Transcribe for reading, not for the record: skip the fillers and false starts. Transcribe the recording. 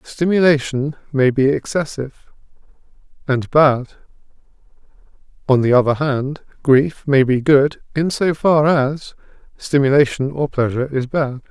Stimulation may be excessive and bad. On the other hand, grief may be good insofar as stimulation or pleasure is bad.